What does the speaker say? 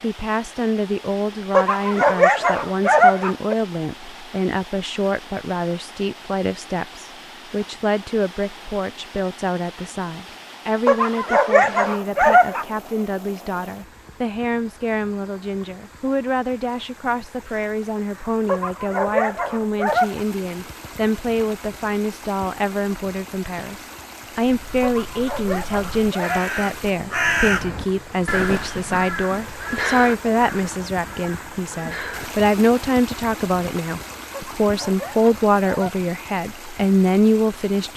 He passed under the old wrought-iron arch that once held an oil lamp, and up a short but rather steep flight of steps, which led to a brick porch built out at the side. Everyone at the fort had made a pet of Captain Dudley's daughter, the harum-scarum little Ginger, who would rather dash across the prairies on her pony like a wild Comanche Indian than play with the finest doll ever imported from Paris. "I am fairly aching to tell Ginger about that bear," panted Keith as they reached the side door. "Sorry for that, Mrs. Rapkin," he said, "but I've no time to talk about it now. Pour some cold water over your head, and then you will finish